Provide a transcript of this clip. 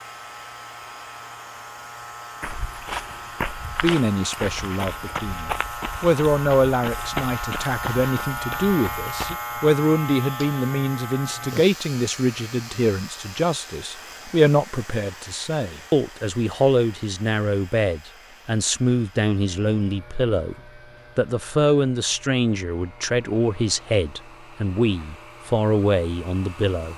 been any special love between them. Whether or no Alaric's night attack had anything to do with this, whether Undi had been the means of instigating this rigid adherence to justice, we are not prepared to say. As we hollowed his narrow bed and smoothed down his lonely pillow, that the foe and the stranger would tread o'er his head, and we, far away on the billow.